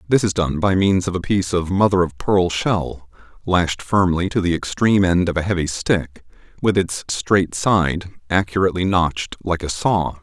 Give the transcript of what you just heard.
This is done by means of a piece of mother-of-pearl shell, lashed firmly to the extreme end of a heavy stick, with its straight side accurately notched like a saw.